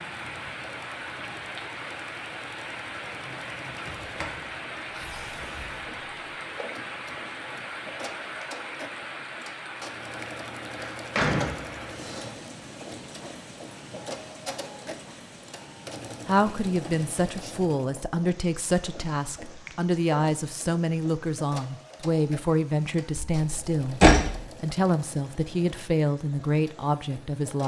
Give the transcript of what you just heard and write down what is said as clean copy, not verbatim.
How could he have been such a fool as to undertake such a task under the eyes of so many lookers-on, way before he ventured to stand still and tell himself that he had failed in the great object of his life?